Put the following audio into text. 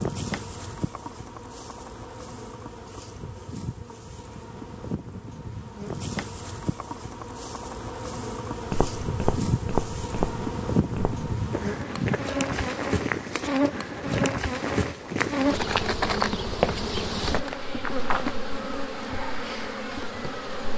(no speech)